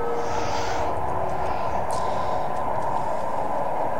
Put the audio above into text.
(no speech)